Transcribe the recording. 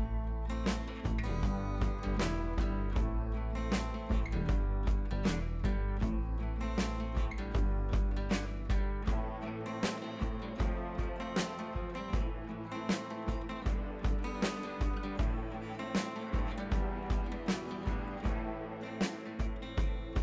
(no speech)